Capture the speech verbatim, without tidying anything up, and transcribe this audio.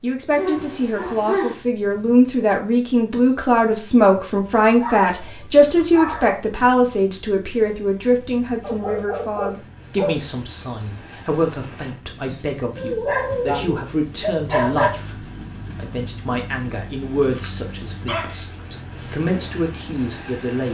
You expected to see her colossal figure loom through that reeking blue cloud of smoke from frying fat, just as you expect the Palisades to appear through a drifting Hudson River fog. Give me some sign, however faint, I beg of you, that you have returned to life. I vented my anger in words such as these. Commenced to accuse the delay